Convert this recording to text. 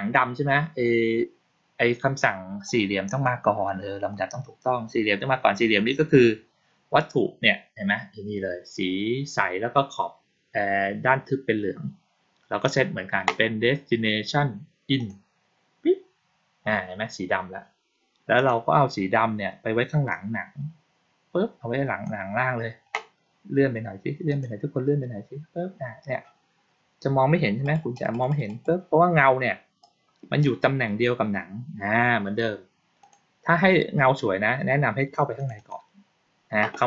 งดำใช่ไหมไอคำสั่งสี่เหลี่ยมต้องมาก่อนลำดับต้องถูกต้องสี่เหลี่ยมต้องมาก่อนสี่เหลี่ยมนี้ก็คือวัตถุเนี่ยเห็นไหมนี่เลยสีใสแล้วก็ขอบด้านทึบเป็นเหลืองเราก็เซตเหมือนกันเป็น destination in ปิ๊บเห็นไหมสีดำแล้วเราก็เอาสีดำเนี่ยไปไว้ข้างหลังหนังปึ๊บเอาไว้หลังล่างเลยเลื่อนไปหน่อยสิเลื่อนไปไหนทุกคนเลื่อนไปไหนสิปึ๊บเนี่ยจะมองไม่เห็นใช่ไหมคุณจะมองไม่เห็นปึ๊บเพราะว่าเงาเนี่ยมันอยู่ตำแหน่งเดียวกับหนังเหมือนเดิมถ้าให้เงาสวยนะแนะนำให้เข้าไปข้างในก่อนเข้า